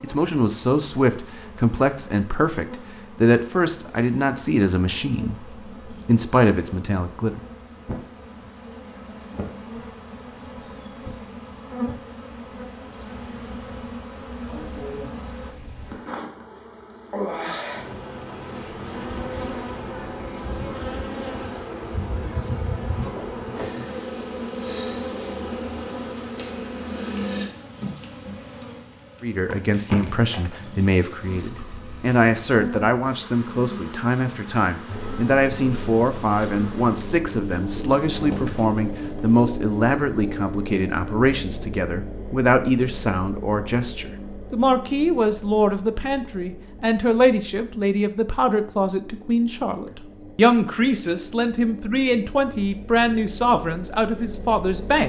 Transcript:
Its motion was so swift, complex, and perfect that at first I did not see it as a machine, in spite of its metallic glitter. Reader against the impression they may have created. And I assert that I watched them closely time after time, and that I have seen 4, 5, and once 6 of them sluggishly performing the most elaborately complicated operations together, without either sound or gesture. The Marquis was Lord of the Pantry, and her Ladyship Lady of the Powder-Closet to Queen Charlotte. Young Croesus lent him 23 brand-new sovereigns out of his father's bank.